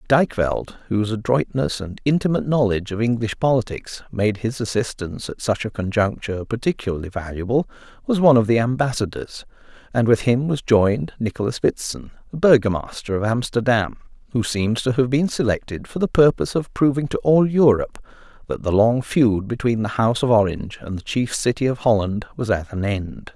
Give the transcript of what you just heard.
Dykveld, whose adroitness and intimate knowledge of English politics made his assistance at such a conjuncture particularly valuable, was one of the ambassadors, and with him was joined Nicholas Witsen, the burgomaster of Amsterdam, who seems to have been selected for the purpose of proving to all Europe that the long feud between the House of Orange and the chief city of Holland was at an end.